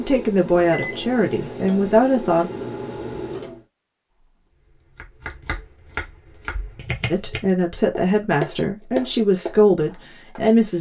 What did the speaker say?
taken the boy out of charity, and without a thought and upset the headmaster, and she was scolded, and Mrs.